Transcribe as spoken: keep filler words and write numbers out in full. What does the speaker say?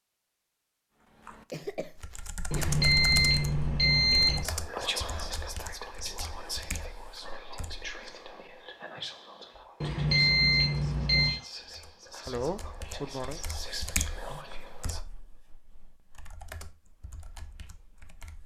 Hello, good morning.